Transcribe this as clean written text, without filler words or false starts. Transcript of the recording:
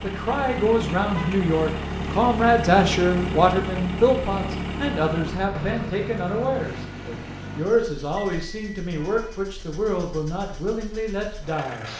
The cry goes round New York. Comrades Asher, Waterman, Philpotts, and others have been taken unawares. Yours has always seemed to me work which the world will not willingly let die.